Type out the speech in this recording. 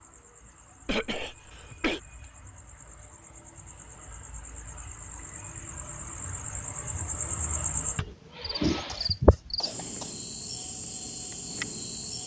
(no speech)